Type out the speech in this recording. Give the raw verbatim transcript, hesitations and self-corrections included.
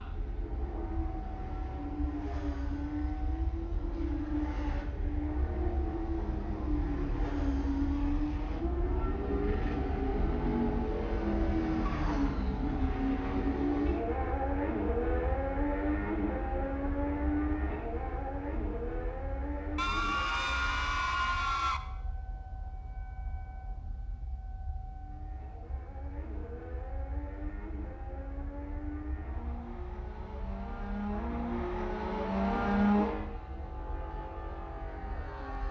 (no speech)